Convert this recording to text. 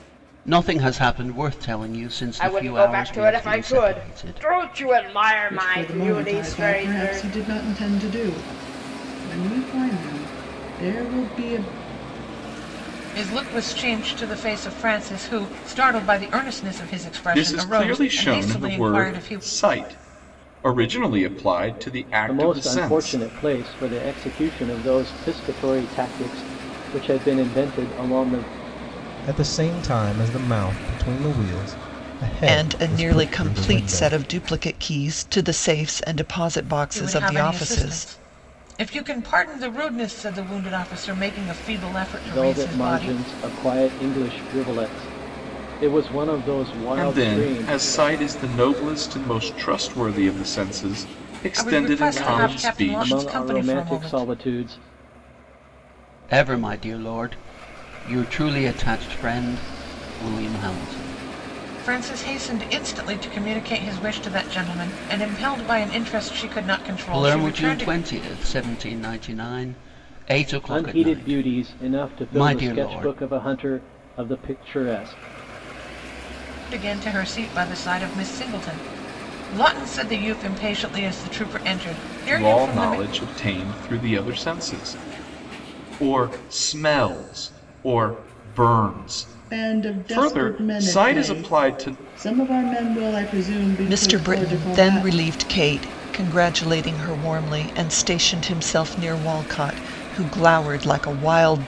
Nothing has happened worth telling you since the few hours we have been separated. Don't you admire my beauty, stranger? Perhaps you did not intend to do. When we find them, there will be a... His look was changed to the face of Francis, who, startled by the earnestness of his expression, arose and hastily inquired if he... sight, originally applied to the act of the sense. The most unfortunate place for the execution of those piscatory tactics which had been invented along the... At the same time as the mouth between the wheels, and a nearly complete set of duplicate keys to the safes and deposit boxes of the offices. If you can pardon the rudeness, said the wounded officer, making a feeble effort to raise his body. Margins of quiet English rivulets. It was one of those wild dreams. And then, as sight is the noblest and most trustworthy of the senses, extended in common speech among our romantic solitudes. Ever, my dear lord, your truly attached friend, William Hamilton. Francis hastened instantly to communicate his wish to that gentleman, and impelled by an interest she could not control, Palermo, June 20th, 1799, 8 o'clock at night. Unheeded beauties enough to fill the sketchbook of a hunter of the picturesque. Again to her seat by the side of Miss Singleton. Lawton, said the youth impatiently as the trooper entered. Through all knowledge obtained through the other senses. Or smells, or burns. Further, sight is applied to... Some of our men will, I presume, be... Mr. Britton then relieved Kate, congratulating her warmly, and stationed himself near Walcott, who glowered like a wild